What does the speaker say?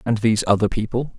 And these other people?